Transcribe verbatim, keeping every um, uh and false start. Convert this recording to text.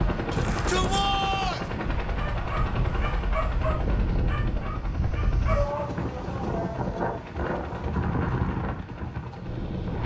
Two more!